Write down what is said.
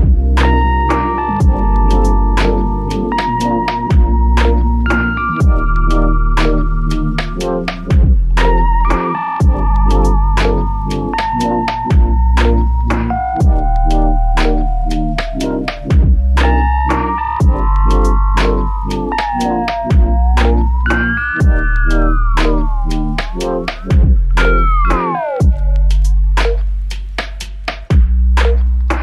(no speech)